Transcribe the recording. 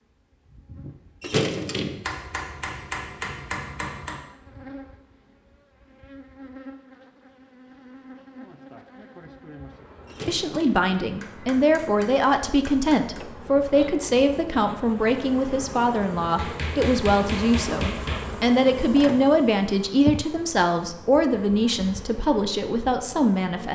Sufficiently binding, and therefore they ought to be content, for if they could save the Count from breaking with his father-in-law, it was well to do so, and that it could be of no advantage either to themselves or the Venetians to publish it without some manifest